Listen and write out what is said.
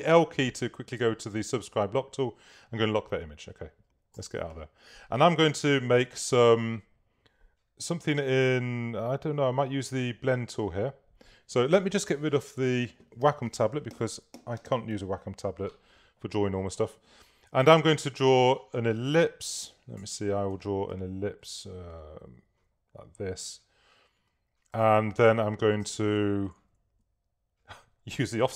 L key to quickly go to the subscribe lock tool. I'm going to lock that image. Okay, let's get out of there. And I'm going to make something in, I don't know, I might use the blend tool here. So let me just get rid of the Wacom tablet because I can't use a Wacom tablet for drawing normal stuff. And I'm going to draw an ellipse. Let me see, I will draw an ellipse like this. And then I'm going to use the offset